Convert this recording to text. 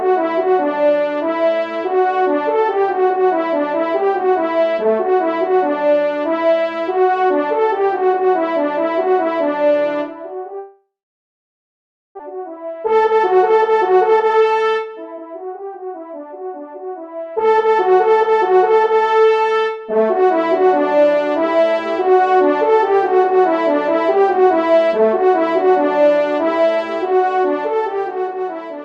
(no speech)